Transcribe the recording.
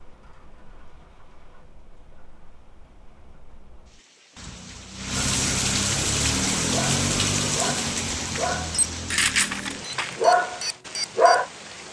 (no speech)